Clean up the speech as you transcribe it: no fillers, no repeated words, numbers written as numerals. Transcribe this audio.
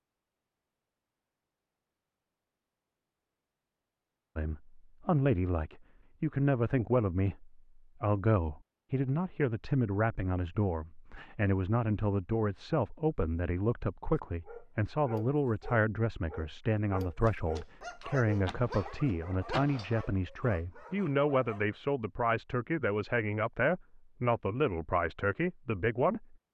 Unladylike. You can never think well of me. I'll go." He did not hear the timid rapping on his door, and it was not until the door itself opened that he looked up quickly and saw the little retired dressmaker standing on the threshold, carrying a cup of tea on a tiny Japanese tray. "Do you know whether they've sold the prize turkey that was hanging up there? Not the little prize turkey, the big one?"